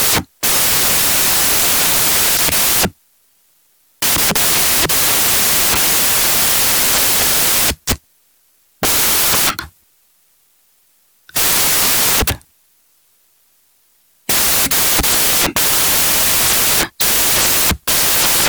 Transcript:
(no speech)